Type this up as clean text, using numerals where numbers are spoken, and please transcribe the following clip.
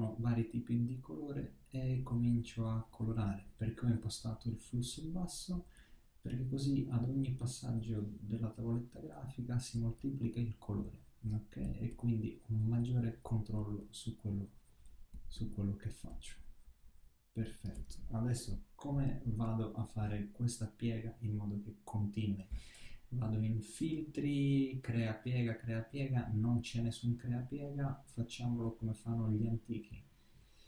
vari tipi di colore e comincio a colorare. Perché ho impostato il flusso basso? Perché così ad ogni passaggio della tavoletta grafica si moltiplica il colore, ok? E quindi un maggiore controllo su quello che faccio. Perfetto. Adesso come vado a fare questa piega in modo che continui? Vado in filtri, crea piega, non c'è nessun crea piega, facciamolo come fanno gli antichi.